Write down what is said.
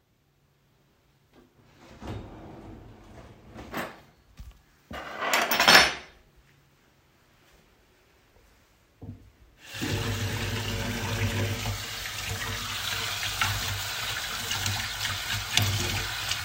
(no speech)